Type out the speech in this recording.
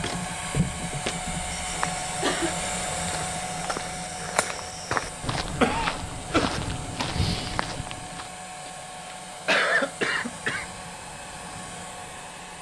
(no speech)